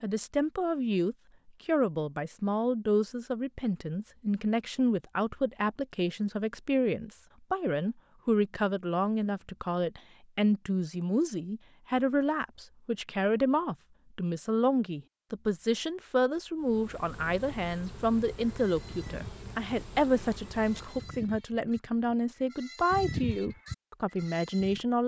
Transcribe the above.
a distemper of youth, curable by small doses of repentance in connection with outward applications of experience. Byron, who recovered long enough to call it enthusiasmusi, had a relapse which carried him off to Missolonghi, the position furthest removed on either hand from the interlocutor. I had ever such a time coaxing her to let me come down and say goodbye to you. Talk of imagination or